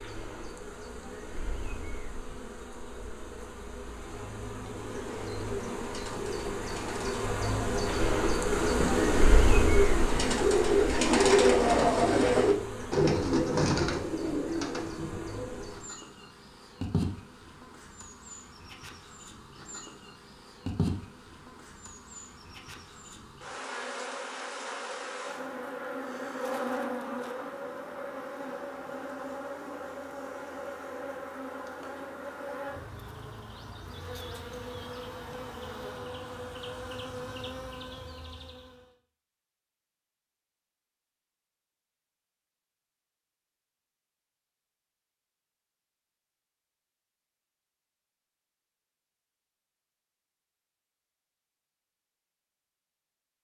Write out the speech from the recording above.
(no speech)